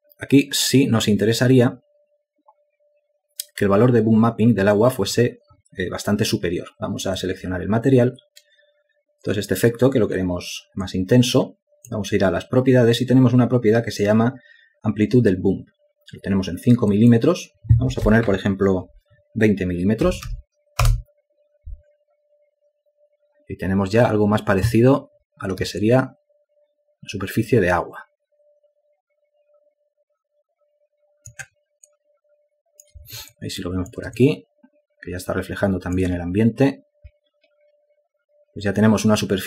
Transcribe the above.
Aquí sí nos interesaría que el valor de boom mapping del agua fuese bastante superior. Vamos a seleccionar el material. Entonces este efecto, que lo queremos más intenso, vamos a ir a las propiedades y tenemos una propiedad que se llama amplitud del boom. Lo tenemos en 5 milímetros. Vamos a poner, por ejemplo, 20 milímetros. Y tenemos ya algo más parecido a lo que sería la superficie de agua. Veis si lo vemos por aquí, que ya está reflejando también el ambiente. Pues ya tenemos una superficie